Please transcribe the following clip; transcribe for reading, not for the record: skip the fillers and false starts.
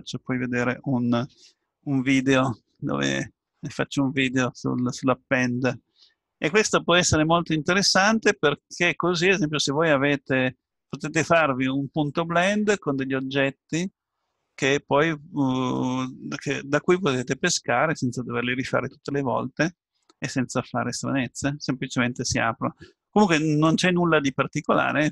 Faccio poi vedere un video dove faccio un video sull'append. E questo può essere molto interessante perché così, ad esempio, se voi potete farvi un punto blend con degli oggetti che poi, da cui potete pescare senza doverli rifare tutte le volte e senza fare stranezze, semplicemente si aprono. Comunque non c'è nulla di particolare.